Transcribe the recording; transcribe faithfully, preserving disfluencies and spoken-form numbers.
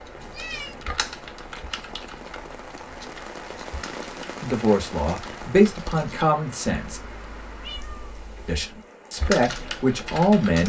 Divorce law based upon common sense, respect which all men